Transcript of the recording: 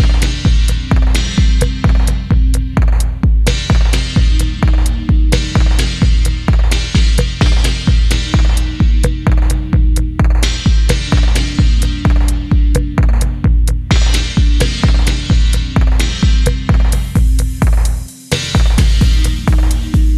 (no speech)